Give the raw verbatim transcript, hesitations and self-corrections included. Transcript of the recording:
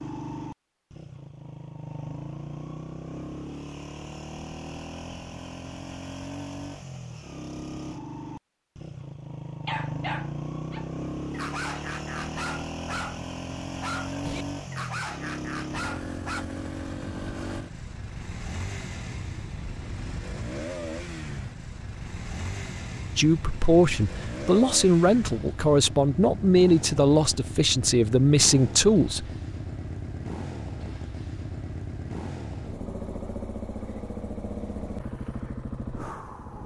Due proportion. The loss in rental will correspond not merely to the lost efficiency of the missing tools.